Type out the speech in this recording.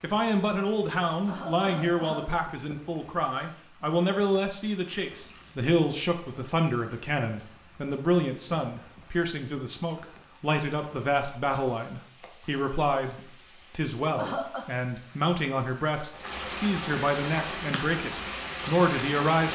If I am but an old hound, lying here while the pack is in full cry, I will nevertheless see the chase. The hills shook with the thunder of the cannon, and the brilliant sun, piercing through the smoke, lighted up the vast battle line. He replied, "'Tis well," and, mounting on her breast, seized her by the neck and brake it, nor did he arise